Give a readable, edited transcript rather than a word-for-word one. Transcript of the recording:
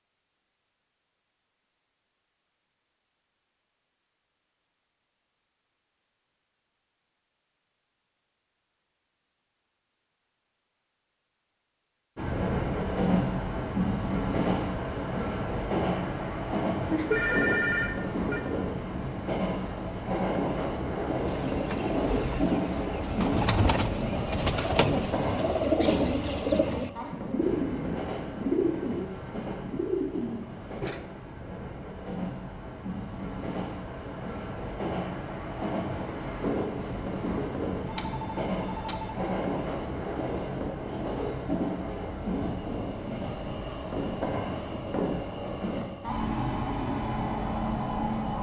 (no speech)